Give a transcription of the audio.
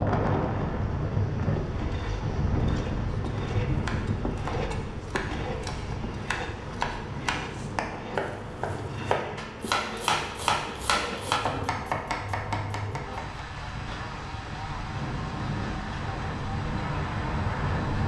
(no speech)